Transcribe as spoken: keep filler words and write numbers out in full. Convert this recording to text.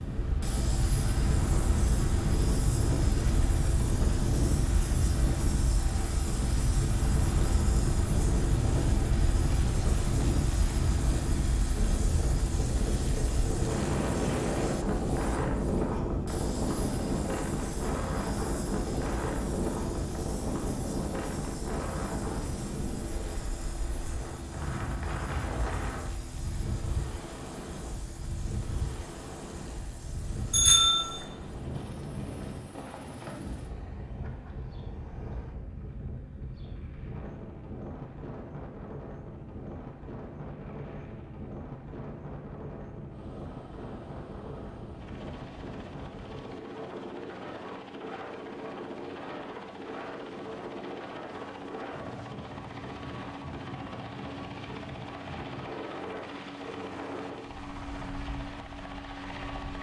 (no speech)